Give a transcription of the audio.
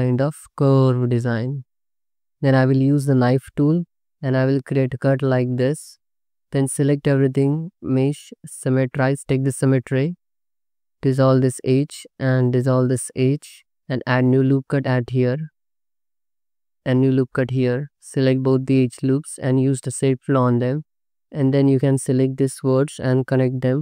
kind of curve design. Then I will use the knife tool and I will create a cut like this. Then select everything, mesh, symmetrize, take the symmetry, dissolve this edge and dissolve this edge and add new loop cut at here and new loop cut here. Select both the edge loops and use the shape flow on them, and then you can select these words and connect them.